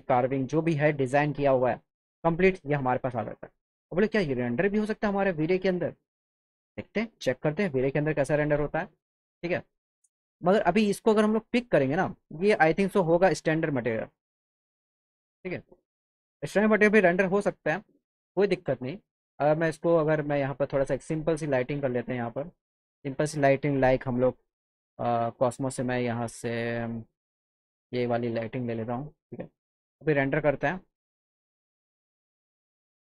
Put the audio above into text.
Carving जो भी है डिज़ाइन किया हुआ है कंप्लीट, ये हमारे पास आ जाता है। और बोले क्या ये रेंडर भी हो सकता है हमारे वीरे के अंदर? देखते हैं, चेक करते हैं वीरे के अंदर कैसा रेंडर होता है। ठीक है, मगर अभी इसको अगर हम लोग पिक करेंगे ना, ये आई थिंक सो होगा स्टैंडर्ड मटेरियल। ठीक है, स्टैंडर्ड मटेरियल भी रेंडर हो सकता है, कोई दिक्कत नहीं। अगर मैं इसको मैं यहाँ पर थोड़ा सा एक सिंपल सी लाइटिंग कर लेते हैं, यहाँ पर सिंपल सी लाइटिंग लाइक हम लोग कॉस्मोस से मैं यहाँ से ये वाली लाइटिंग ले लेता हूँ। ठीक है, अभी रेंडर करते हैं।